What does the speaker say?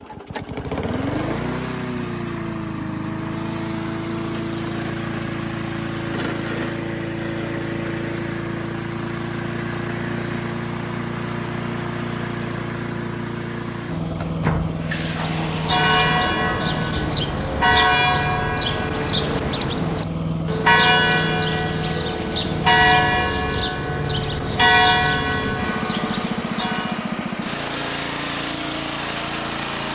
(no speech)